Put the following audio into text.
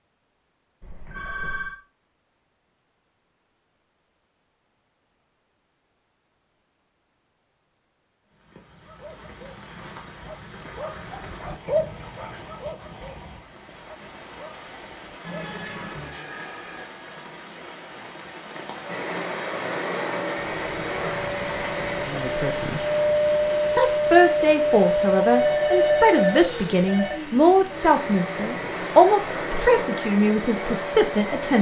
First day forth, however, in spite of this beginning, Lord Southminster almost persecuted me with his persistent attendance.